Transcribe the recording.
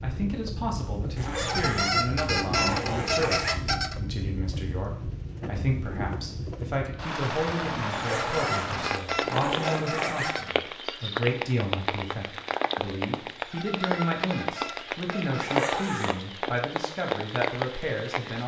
"I think it is possible that his experience in another line may be of service to you," continued Mr. Yorke. "I think, perhaps, if I could keep her holding it in for a fortnight or so, watching over her constantly, a great deal might be effected. I believe he did during my illness, with the notion of pleasing me by the discovery that the repairs had been